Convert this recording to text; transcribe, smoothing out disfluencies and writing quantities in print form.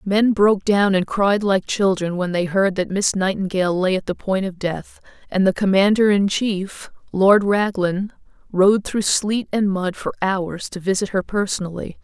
Men broke down and cried like children when they heard that Miss Nightingale lay at the point of death, and the Commander-in-Chief, Lord Raglan, rode through sleet and mud for hours to visit her personally.